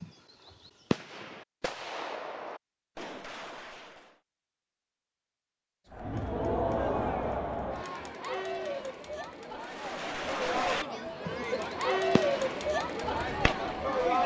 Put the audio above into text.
(no speech)